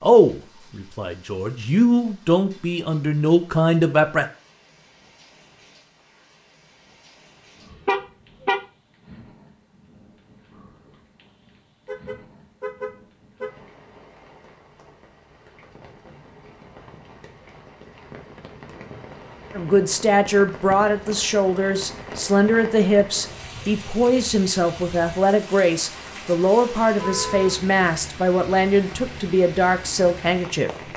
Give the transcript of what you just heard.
"Oh," replied George, "you don't be under no kind of Of good stature, broad at the shoulders, slender at the hips, he poised himself with athletic grace, the lower part of his face masked by what Lanyard took to be a dark silk handkerchief.